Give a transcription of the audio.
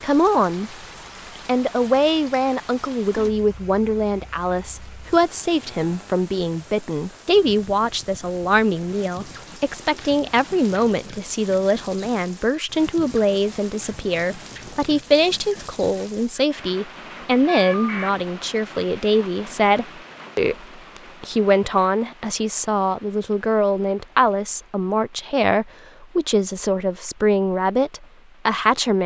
Come on." And away ran Uncle Wiggily with Wonderland Alice, who had saved him from being bitten. Davy watched this alarming meal, expecting every moment to see the little man burst into a blaze and disappear, but he finished his coal in safety, and then, nodding cheerfully at Davy, said, he went on, as he saw the little girl named Alice, a March Hare, which is a sort of spring rabbit, a Hatcherman